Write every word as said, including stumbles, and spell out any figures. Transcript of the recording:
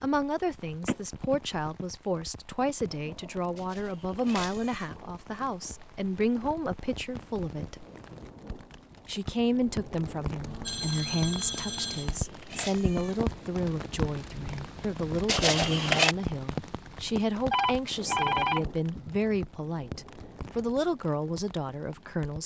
Among other things, this poor child was forced twice a day to draw water above a mile and a half off the house, and bring home a pitcher full of it. She came and took them from him, and her hands touched his, sending a little thrill of joy through him. For the little girl he had met on the hill, she had hoped anxiously that he had been very polite, for the little girl was a daughter of Col.